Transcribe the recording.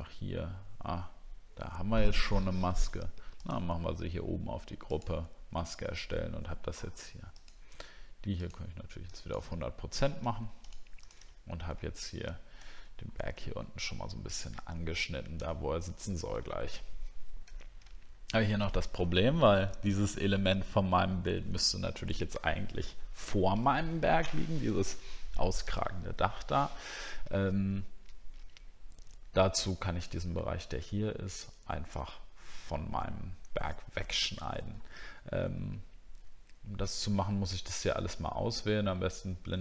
Ach hier, da haben wir jetzt schon eine Maske. Na, machen wir sie hier oben auf die Gruppe Maske erstellen und habe das jetzt hier. Die hier kann ich natürlich jetzt wieder auf 100% machen und habe jetzt hier den Berg hier unten schon mal so ein bisschen angeschnitten, da wo er sitzen soll gleich. Aber hier noch das Problem, weil dieses Element von meinem Bild müsste natürlich jetzt eigentlich vor meinem Berg liegen, dieses auskragende Dach da. Dazu kann ich diesen Bereich, der hier ist, einfach von meinem Berg wegschneiden. Um das zu machen, muss ich das hier alles mal auswählen. Am besten blende